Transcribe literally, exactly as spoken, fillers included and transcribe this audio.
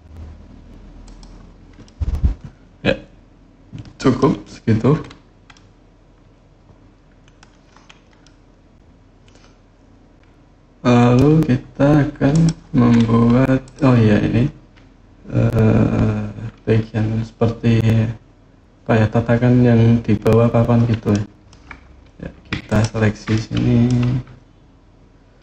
Ya, cukup segitu. Lalu kita akan membuat, oh ya ini uh, bagian seperti apa ya, tatakan yang di bawah papan gitu ya. Ya, kita seleksi sini.